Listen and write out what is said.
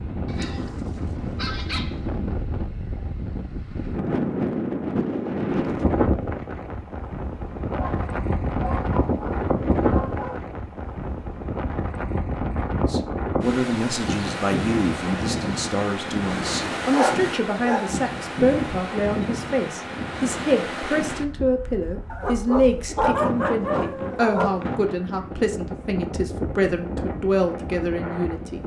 What are the messages by you from distant stars to us? On the stretcher behind the sacks, Bonaparte lay on his face, his head pressed into a pillow, his legs kicking gently. Oh, how good and how pleasant a thing it is for brethren to dwell together in unity.